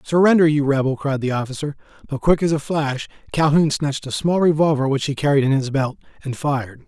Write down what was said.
"Surrender, you rebel!" cried the officer, but quick as a flash, Calhoun snatched a small revolver which he carried in his belt and fired.